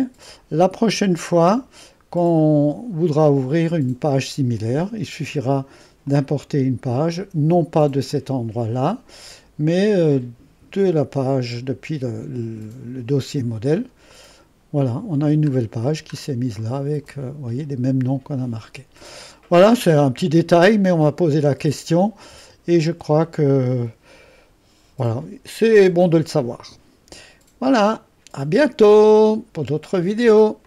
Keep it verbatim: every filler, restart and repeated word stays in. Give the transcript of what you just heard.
La prochaine fois qu'on voudra ouvrir une page similaire, il suffira d'importer une page, non pas de cet endroit-là, mais de la page depuis le, le, le dossier modèle. Voilà, on a une nouvelle page qui s'est mise là avec, vous voyez, les mêmes noms qu'on a marqués. Voilà, c'est un petit détail, mais on va poser la question, et je crois que, voilà, c'est bon de le savoir. Voilà, à bientôt pour d'autres vidéos.